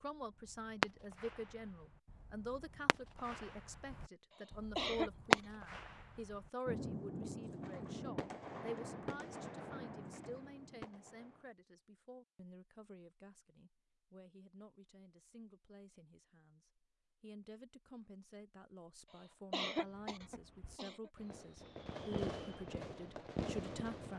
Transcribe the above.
Cromwell presided as Vicar General, and though the Catholic party expected that on the fall of Queen Anne his authority would receive a great shock, they were surprised to find him still maintaining the same credit as before. In the recovery of Gascony, where he had not retained a single place in his hands, he endeavoured to compensate that loss by forming alliances with several princes who, he projected, should attack France.